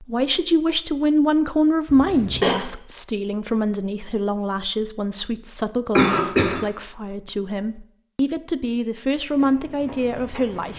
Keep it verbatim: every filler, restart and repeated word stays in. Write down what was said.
Why should you wish to win one corner of mine? She asked, stealing from underneath her long lashes one sweet, subtle glance that was like fire to him. Leave it to be the first romantic idea of her life.